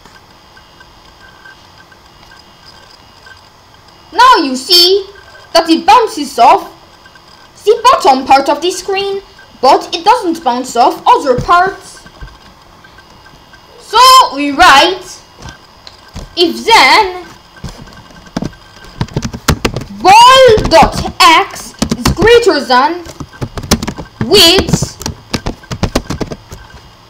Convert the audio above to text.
Now you see that it bounces off the bottom part of the screen, but it doesn't bounce off other parts. So we write if then ball.x is greater than width